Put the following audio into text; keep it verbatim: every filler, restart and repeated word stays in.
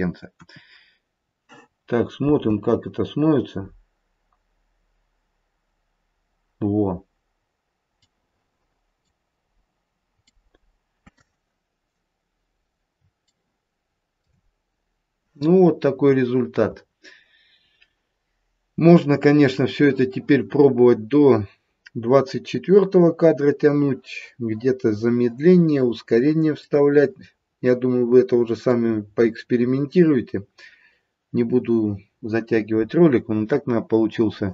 Так, смотрим, как это смоется. Во. Ну вот такой результат. Можно, конечно, все это теперь пробовать до двадцать четвёртого кадра тянуть, где-то замедление, ускорение вставлять. Я думаю, вы это уже сами поэкспериментируете. Не буду затягивать ролик, он и так на получился